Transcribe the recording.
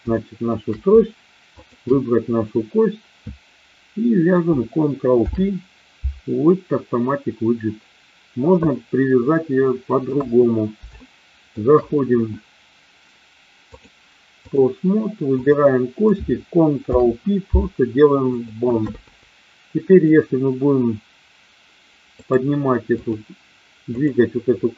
значит, нашу трость, выбрать нашу кость и вяжем Ctrl-P. With Automatic Widget. Можно привязать ее по-другому. Заходим в Post Mode, выбираем кости, Ctrl-P, просто делаем Bond. Теперь, если мы будем поднимать эту, двигать вот эту